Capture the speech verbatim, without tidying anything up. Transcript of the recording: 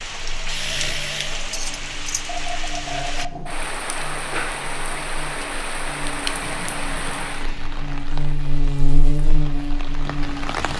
(no speech)